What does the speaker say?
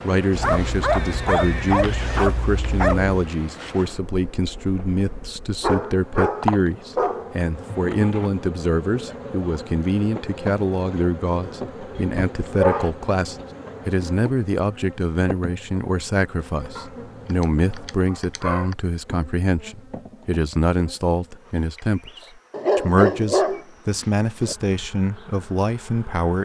Writers anxious to discover Jewish or Christian analogies forcibly construed myths to suit their pet theories, and for indolent observers, it was convenient to catalog their gods in antithetical classes. It is never the object of veneration or sacrifice. No myth brings it down to his comprehension. It is not installed in his temples. It merges this manifestation of life and power